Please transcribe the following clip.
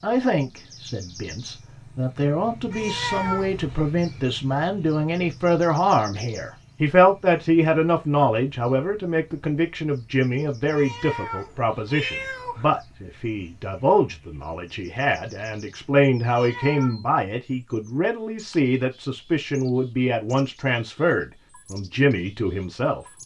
"I think," said Binns, "that there ought to be some way to prevent this man doing any further harm here." He felt that he had enough knowledge, however, to make the conviction of Jimmy a very difficult proposition. But if he divulged the knowledge he had and explained how he came by it, he could readily see that suspicion would be at once transferred from Jimmy to himself.